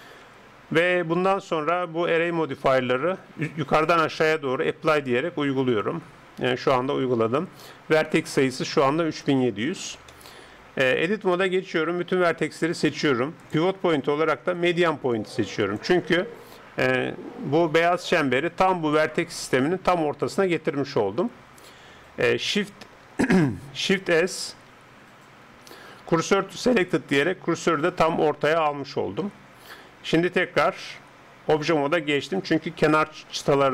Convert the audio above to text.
Ve bundan sonra bu array modifier'ları yukarıdan aşağıya doğru apply diyerek uyguluyorum. Yani şu anda uyguladım. Vertex sayısı şu anda 3700. Edit moda geçiyorum. Bütün vertexleri seçiyorum. Pivot point olarak da median point seçiyorum. Çünkü bu beyaz çemberi tam bu vertex sisteminin tam ortasına getirmiş oldum. Shift S Cursor to selected diyerek kursörü de tam ortaya almış oldum. Şimdi tekrar obje moda geçtim. Çünkü kenar çıtaları